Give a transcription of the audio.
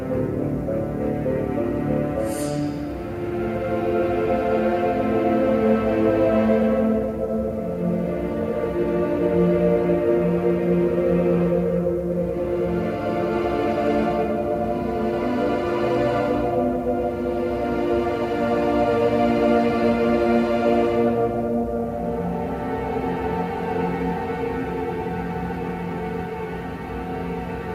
(no speech)